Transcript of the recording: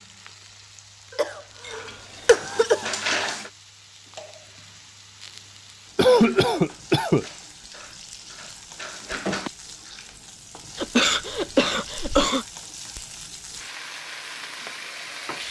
(no speech)